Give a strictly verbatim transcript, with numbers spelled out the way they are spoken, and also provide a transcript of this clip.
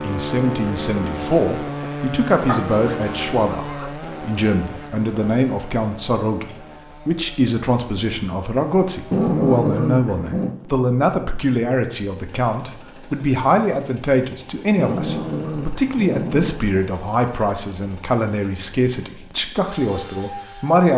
In seventeen seventy-four, he took up his abode at Schwabach in Germany under the name of Count Zarogi, which is a transposition of Ragozzi, a well-known noble name. Still another peculiarity of the Count would be highly advantageous to any of us, particularly at this period of high prices and culinary scarcity. Cagliostro, Maria